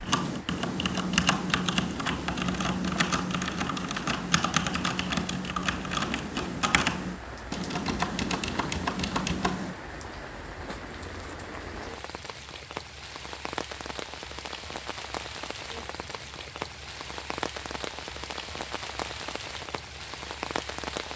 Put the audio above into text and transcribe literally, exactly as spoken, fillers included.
(no speech)